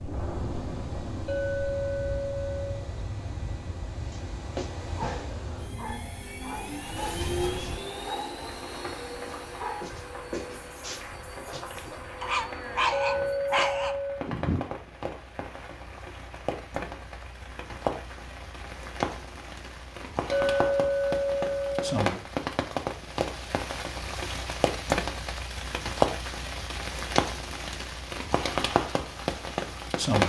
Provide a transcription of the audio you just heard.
Some